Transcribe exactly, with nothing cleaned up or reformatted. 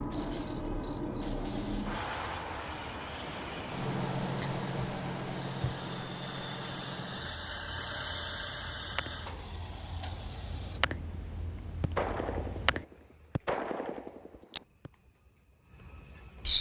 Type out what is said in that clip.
(no speech)